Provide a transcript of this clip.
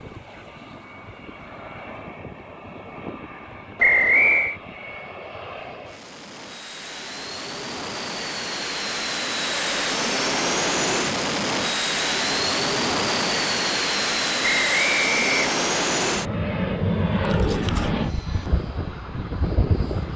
(no speech)